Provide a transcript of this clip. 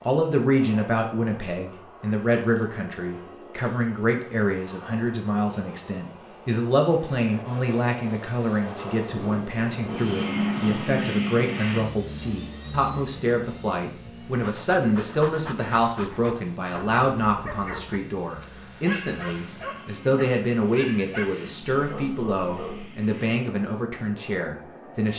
All of the region about Winnipeg in the Red River Country, covering great areas of hundreds of miles in extent, is a level plain only lacking the coloring to give to one passing through it the effect of a great unruffled sea. Topmost stair of the flight, when of a sudden the stillness of the house was broken by a loud knock upon the street door. Instantly, as though they had been awaiting it, there was a stir of feet below and the bang of an overturned chair, then a